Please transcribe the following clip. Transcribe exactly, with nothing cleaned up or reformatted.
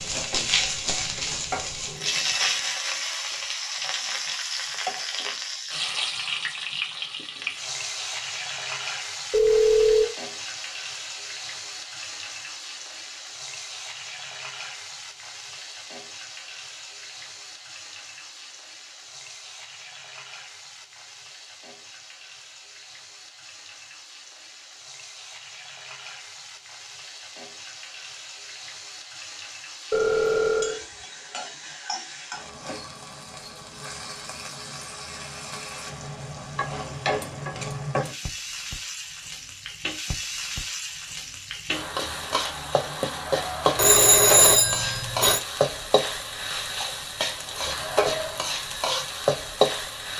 (no speech)